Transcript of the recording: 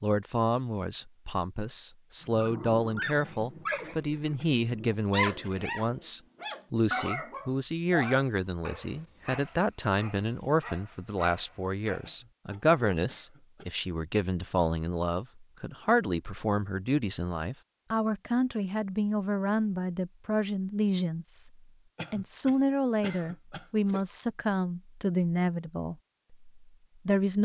Lord Fawn was pompous, slow, dull, and careful, but even he had given way to it at once. Lucy, who was a year younger than Lizzie, had at that time been an orphan for the last 4 years. A governess, if she were given to falling in love, could hardly perform her duties in life. Our country had been overrun by the Prussian legions, and sooner or later we must succumb to the inevitable. There is